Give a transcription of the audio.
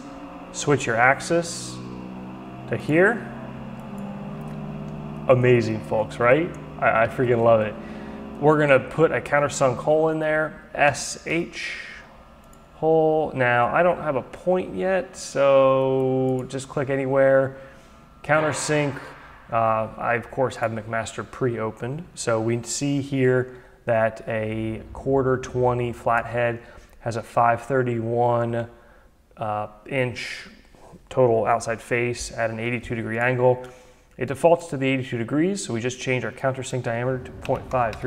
Switch your axis to here. Amazing, folks, right? I freaking love it. We're gonna put a countersunk hole in there, SH hole. Now, I don't have a point yet, so just click anywhere. Countersink, I of course have McMaster pre-opened. So we see here that a 1/4-20 flathead has a 531 inch total outside face at an 82-degree angle. It defaults to the 82 degrees, so we just change our countersink diameter to 0.53.